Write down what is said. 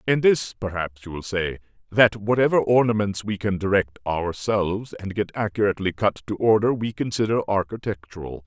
In this, perhaps you will say, that whatever ornaments we can direct ourselves and get accurately cut to order we consider architectural.